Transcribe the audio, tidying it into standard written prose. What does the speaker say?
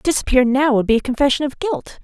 Disappear now would be a confession of guilt.